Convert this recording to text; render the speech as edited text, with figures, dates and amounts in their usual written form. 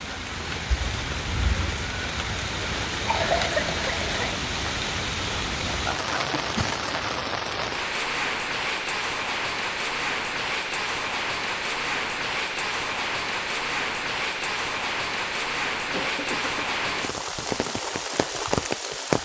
(no speech)